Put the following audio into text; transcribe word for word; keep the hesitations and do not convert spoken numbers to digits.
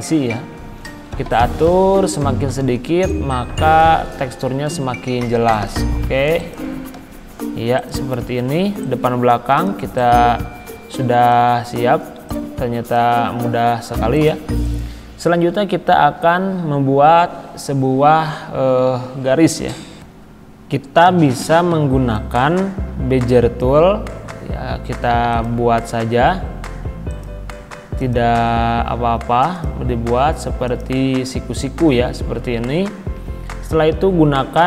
ya. Kita atur semakin sedikit maka teksturnya semakin jelas. Oke. Iya, seperti ini. Depan belakang kita sudah siap. Ternyata mudah sekali ya. Selanjutnya kita akan membuat sebuah eh, garis ya. Kita bisa menggunakan bezier tool ya, kita buat saja, tidak apa-apa, dibuat seperti siku-siku ya, seperti ini. Setelah itu gunakan